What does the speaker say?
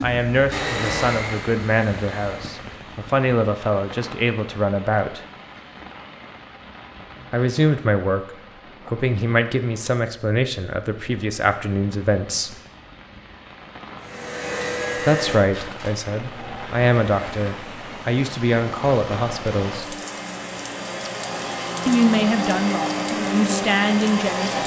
I am nurse to the son of the good man of the house, a funny little fellow just able to run about." I resumed my work, hoping he might give me some explanation of the previous afternoon's events. "That's right," I said. "I am a doctor. I used to be on call at the hospitals." "You may have done wrong. You stand in Jenny's